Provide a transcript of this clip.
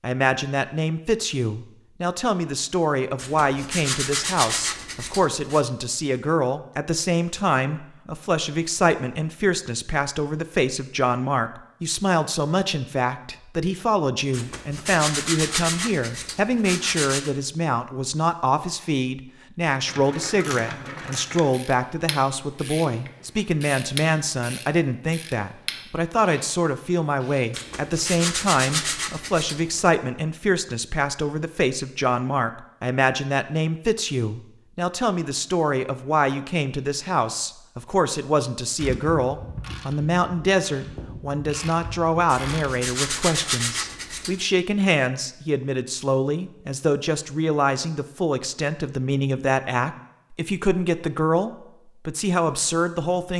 I imagine that name fits you. Now tell me the story of why you came to this house. Of course it wasn't to see a girl. At the same time, a flush of excitement and fierceness passed over the face of John Mark. You smiled so much, in fact, that he followed you and found that you had come here. Having made sure that his mount was not off his feed, Nash rolled a cigarette and strolled back to the house with the boy. Speaking man to man, son, I didn't think that, but I thought I'd sort of feel my way. At the same time, a flush of excitement and fierceness passed over the face of John Mark. I imagine that name fits you. Now tell me the story of why you came to this house. Of course it wasn't to see a girl. On the mountain desert, one does not draw out a narrator with questions. We've shaken hands, he admitted slowly, as though just realizing the full extent of the meaning of that act. If you couldn't get the girl? But see how absurd the whole thing